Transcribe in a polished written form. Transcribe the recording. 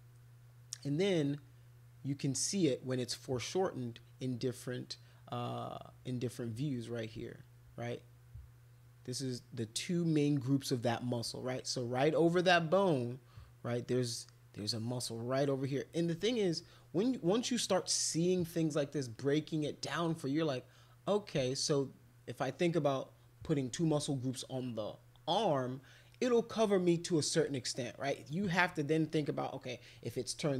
And then you can see it when it's foreshortened in different views right here, right? This is the two main groups of that muscle, right? So right over that bone, right, there's a muscle right over here. And the thing is, once you start seeing things like this, breaking it down for you, you're like, okay, so if I think about putting two muscle groups on the arm, it'll cover me to a certain extent, right? You have to then think about, okay, if it's turned